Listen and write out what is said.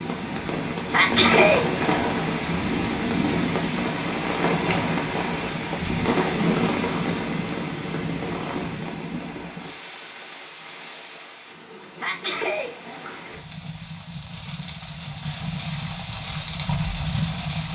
(no speech)